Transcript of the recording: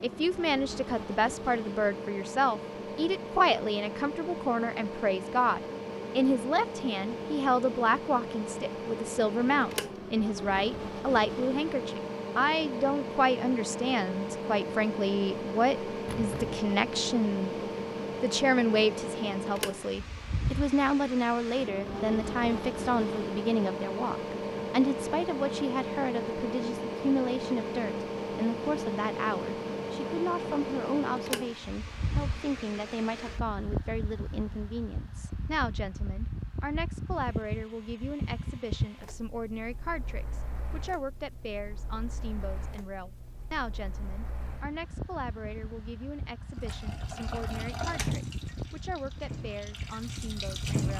If you've managed to cut the best part of the bird for yourself, eat it quietly in a comfortable corner and praise God. In his left hand, he held a black walking stick with a silver mount. In his right, a light blue handkerchief. I don't quite understand, quite frankly, what is the connection? The chairman waved his hands helplessly. It was now but an hour later than the time fixed on for the beginning of their walk, and in spite of what she had heard of the prodigious accumulation of dirt in the course of that hour, she could not from her own observation help thinking that they might have gone with very little inconvenience. Now, gentlemen, our next collaborator will give you an exhibition of some ordinary card tricks, which are worked at fairs, on steamboats, and railways. Now, gentlemen, our next collaborator will give you an exhibition of some ordinary card tricks, which are worked at fairs, on steamboats, and railways.